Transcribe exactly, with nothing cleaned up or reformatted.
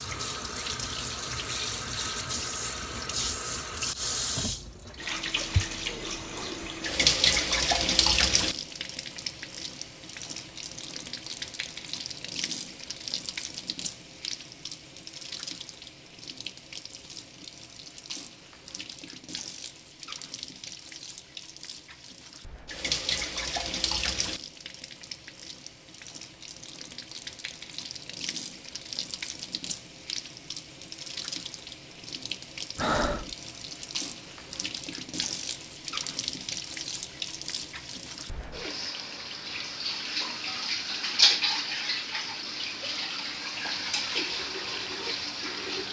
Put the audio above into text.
(no speech)